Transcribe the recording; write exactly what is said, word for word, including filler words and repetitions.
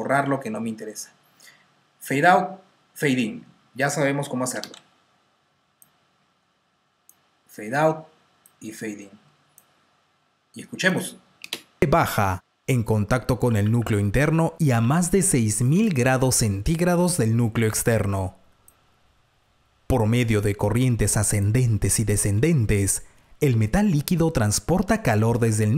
borrar lo que no me interesa. Fade out, fade in. Ya sabemos cómo hacerlo. Fade out y fade in. Y escuchemos. Baja en contacto con el núcleo interno y a más de seis mil grados centígrados del núcleo externo. Por medio de corrientes ascendentes y descendentes, el metal líquido transporta calor desde el